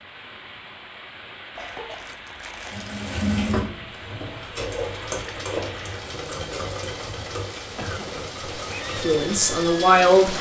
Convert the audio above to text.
Influence on the wild